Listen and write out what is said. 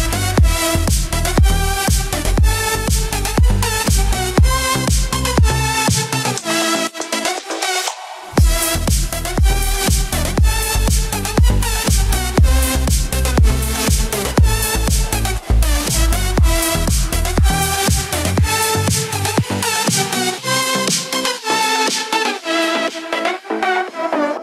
(no speech)